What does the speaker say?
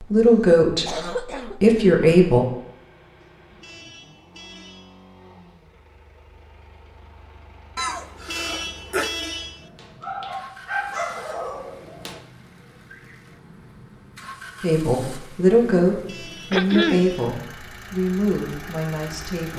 Little goat, if you're able. Able, little goat, when you're able, remove my nice table.